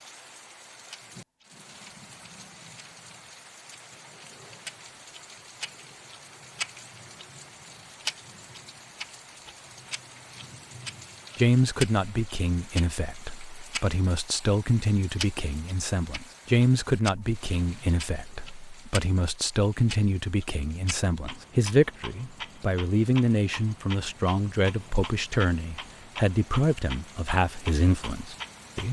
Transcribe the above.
James could not be king in effect, but he must still continue to be king in semblance. James could not be king in effect, but he must still continue to be king in semblance. His victory, by relieving the nation from the strong dread of popish tyranny, had deprived him of half his influence.